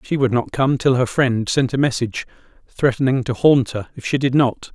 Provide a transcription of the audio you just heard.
She would not come till her friend sent a message, threatening to haunt her if she did not.